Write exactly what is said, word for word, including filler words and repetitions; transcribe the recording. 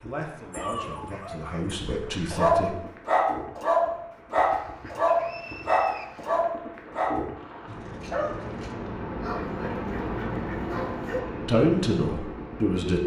Left the lodge and got to the house about two thirty. Down to them, there was the